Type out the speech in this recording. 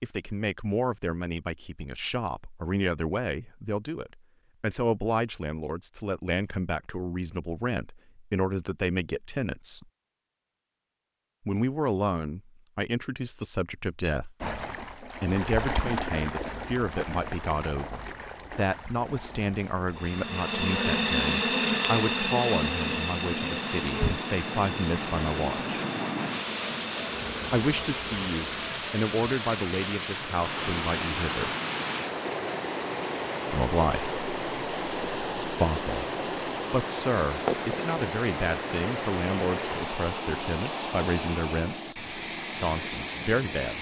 if they can make more of their money by keeping a shop or any other way, they'll do it, and so oblige landlords to let land come back to a reasonable rent in order that they may get tenants. When we were alone, I introduced the subject of death and endeavored to maintain that the fear of it might be got over, that notwithstanding our agreement not to meet that day, I would call on him on my way to the city and stay 5 minutes by my watch. I wish to see you, and am ordered by the lady of this house to invite you hither. I'm obliged. Boswell. But, sir, is it not a very bad thing for landlords to oppress their tenants by raising their rents? Johnson. Very bad.